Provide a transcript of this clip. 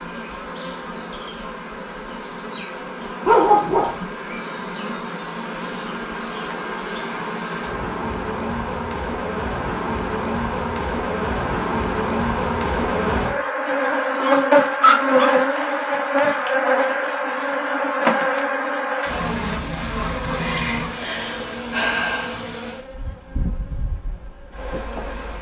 (no speech)